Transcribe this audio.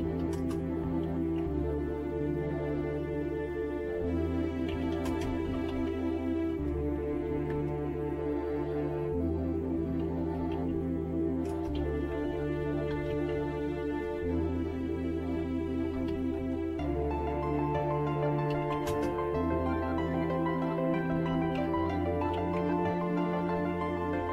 (no speech)